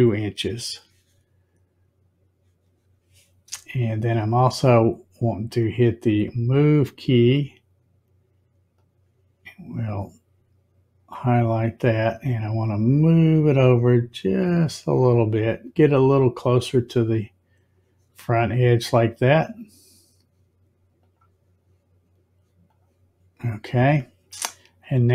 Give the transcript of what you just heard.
2 inches. And then I'm also wanting to hit the move key. We'll highlight that, and I want to move it over just a little bit, get a little closer to the front edge like that. Okay.